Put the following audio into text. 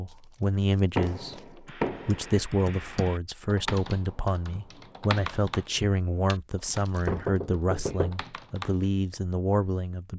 when the images which this world affords first opened upon me, when I felt the cheering warmth of summer and heard the rustling of the leaves and the warbling of the